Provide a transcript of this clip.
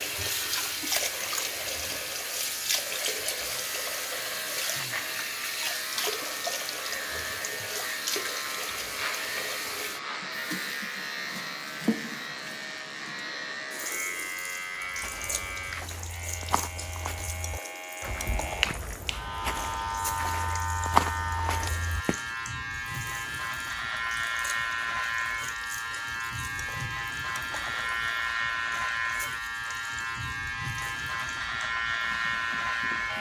(no speech)